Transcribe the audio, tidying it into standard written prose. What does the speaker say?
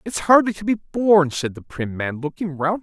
"It's hardly to be borne," said the prim man, looking round.